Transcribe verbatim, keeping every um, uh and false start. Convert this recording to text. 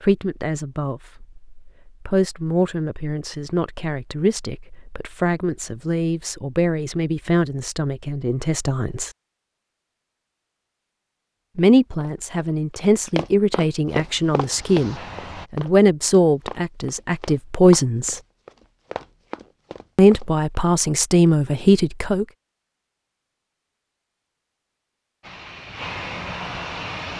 Treatment as above. Post-mortem appearances not characteristic, but fragments of leaves or berries may be found in the stomach and intestines. Many plants have an intensely irritating action on the skin, and when absorbed act as active poisons. By passing steam over heated coke,